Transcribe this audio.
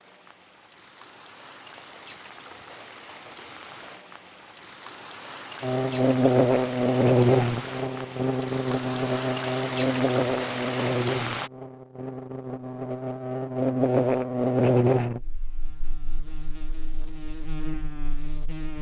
(no speech)